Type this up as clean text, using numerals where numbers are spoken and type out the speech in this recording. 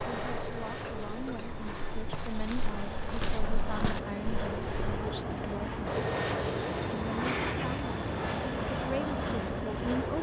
He had to walk a long way and search for many hours before he found the iron door through which the dwarf had disappeared. And when he had found it, he had the greatest difficulty in opening it.